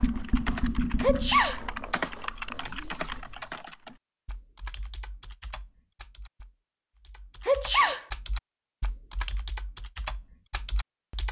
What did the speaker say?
Achoo! Achoo!